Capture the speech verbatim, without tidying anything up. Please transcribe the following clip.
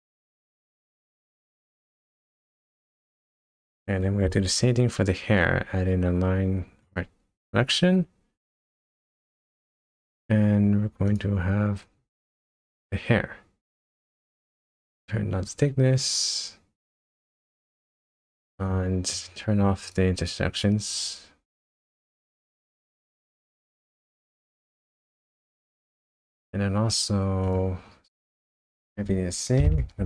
And I'm going to do the same thing for the hair, add in a line art selection. And we're going to have the hair. Turn on thickness. And turn off the intersections. And then also maybe the same.